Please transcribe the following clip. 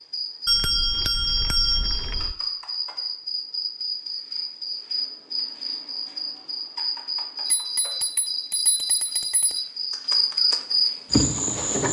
(no speech)